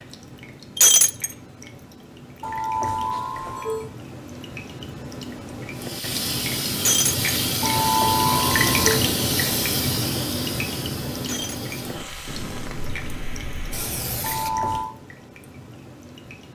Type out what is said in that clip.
(no speech)